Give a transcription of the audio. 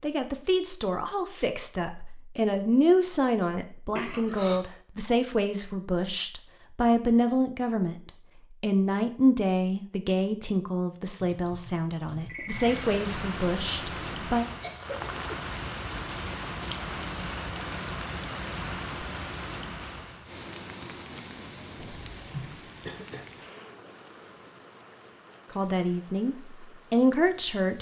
They got the feed store all fixed up and a new sign on it, black and gold. The Safeways were bushed by a benevolent government, and night and day the gay tinkle of the sleigh bells sounded on it. The Safeways were bushed by... called that evening and encouraged her